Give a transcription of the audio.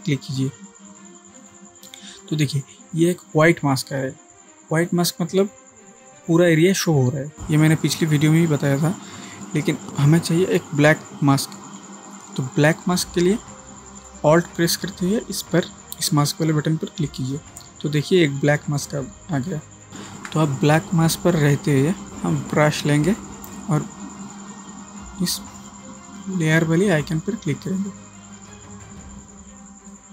Click कीजिए तो देखिए ये एक वाइट मास्क है। वाइट मास्क मतलब पूरा एरिया शो हो रहा है, ये मैंने पिछली वीडियो में भी बताया था। लेकिन हमें चाहिए एक ब्लैक मास्क, तो ब्लैक मास्क के लिए ऑल्ट प्रेस करते हुए इस मास्क वाले बटन पर क्लिक कीजिए तो देखिए एक ब्लैक मास्क आ गया। तो अब ब्लैक मास्क पर रहते हुए हम ब्रश लेंगे और इस लेयर वाली आइकन पर क्लिक करेंगे।